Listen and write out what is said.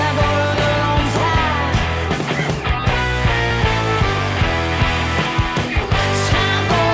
(no speech)